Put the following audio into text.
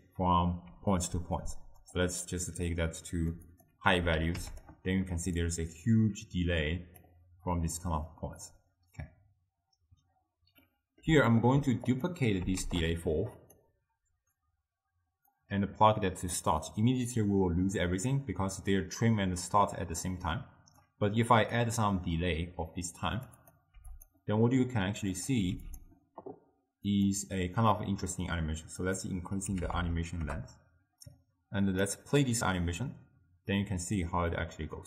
from points to points. So let's just take that to high values. Then you can see there's a huge delay from this kind of points. Okay. Here I'm going to duplicate this delay 4 and plug that to start. Immediately we will lose everything because they're trim and start at the same time. But if I add some delay of this time, then what you can actually see is a kind of interesting animation. So let's increasing the animation length. And let's play this animation. Then you can see how it actually goes.